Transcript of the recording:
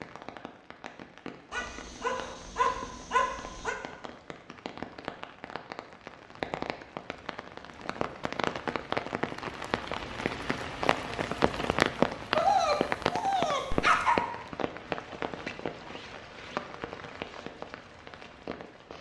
(no speech)